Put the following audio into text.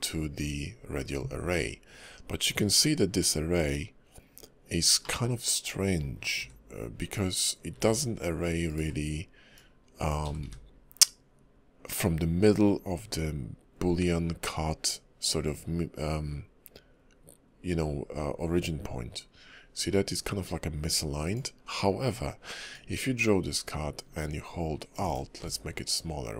to the radial array. But you can see that this array is kind of strange because it doesn't array really from the middle of the Boolean cut sort of origin point. See, that is kind of like a misaligned. However, if you draw this cut and you hold Alt, let's make it smaller,